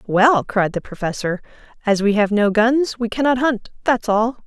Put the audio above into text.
"Well," cried the professor, "as we have no guns, we cannot hunt, that's all."